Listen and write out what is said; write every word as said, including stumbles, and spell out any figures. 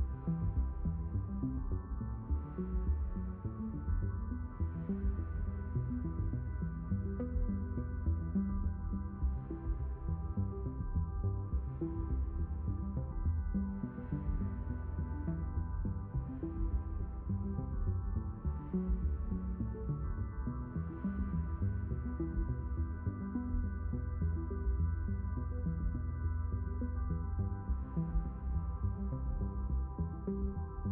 (no speech)